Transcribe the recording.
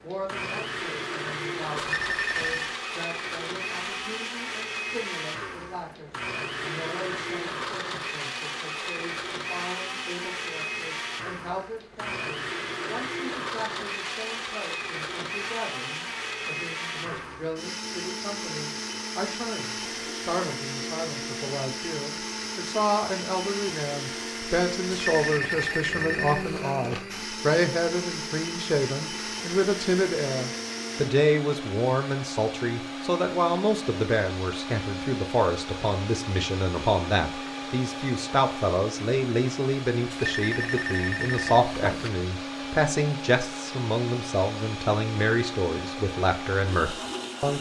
or the legislature of 2006 that the opportunity and stimulus in Latin and the legislative circumstances that create the following stable sources and helpers countries. Once these exactly the same place in 2000, I think the most brilliant city companies I turned, startled in the silence of the loud view, I saw an elderly man, bent in the shoulders as fishermen often are, gray-headed and clean-shaven, and with a timid air. The day was warm and sultry, so that while most of the band were scattered through the forest upon this mission and upon that, these few stout fellows lay lazily beneath the shade of the tree in the soft afternoon, passing jests among themselves and telling merry stories with laughter and mirth.